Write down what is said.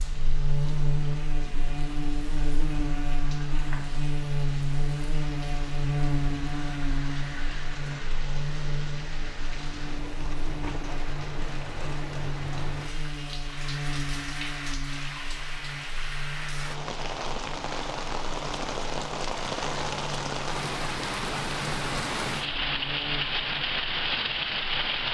(no speech)